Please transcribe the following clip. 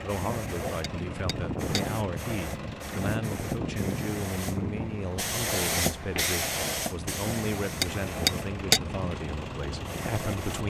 How horribly frightened he felt that for the hour he, the man with the coaching jewel and menial uncle in his pedigree, was the only representative of English authority in the place, happened between